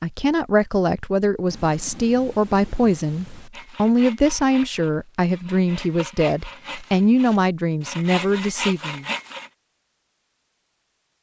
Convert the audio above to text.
I cannot recollect whether it was by steel or by poison, only of this I am sure, I have dreamed he was dead, and you know my dreams never deceive me."